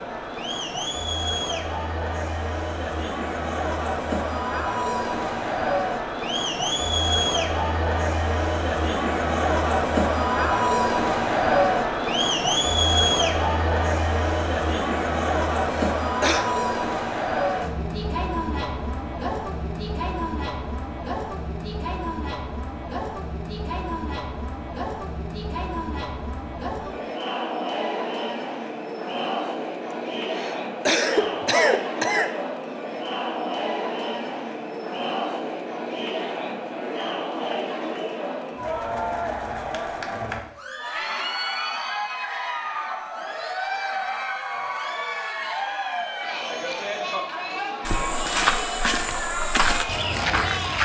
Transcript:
(no speech)